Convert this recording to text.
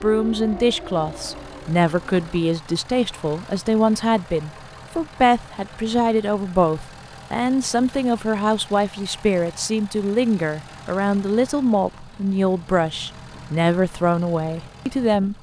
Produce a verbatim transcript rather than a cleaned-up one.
brooms and dishcloths never could be as distasteful as they once had been, for Beth had presided over both, and something of her housewifely spirit seemed to linger around the little mop and the old brush, never thrown away. To them,